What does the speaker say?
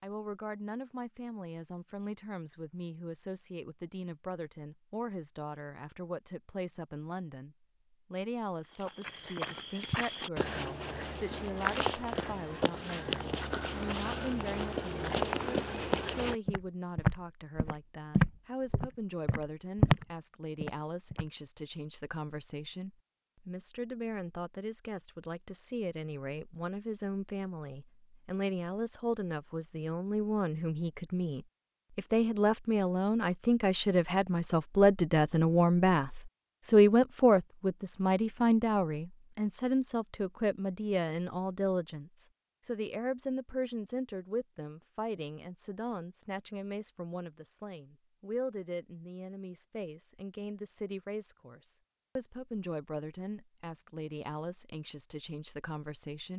I will regard none of my family as on friendly terms with me who associate with the Dean of Brotherton or his daughter after what took place up in London." Lady Alice felt this to be a distinct threat to herself, but she allowed it to pass by without notice. Had he not been very much in love with her, surely he would not have talked to her like that. "How is Popenjoy, Brotherton?" asked Lady Alice, anxious to change the conversation. Mr. De Baron thought that his guest would like to see at any rate one of his own family, and Lady Alice Holdenough was the only one whom he could meet. "If they had left me alone, I think I should have had myself bled to death in a warm bath." So he went forth with this mighty fine dowry, and set himself to equip Medea in all diligence. So the Arabs and the Persians entered with them, fighting, and Sidon, snatching a mace from one of the slain, wielded it in the enemy's face, and gained the city racecourse. "How is Popenjoy, Brotherton?" asked Lady Alice, anxious to change the conversation.